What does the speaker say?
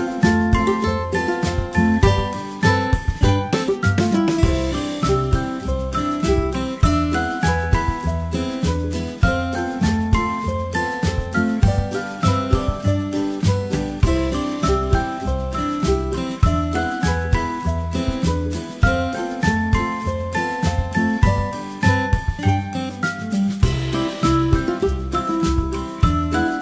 (no speech)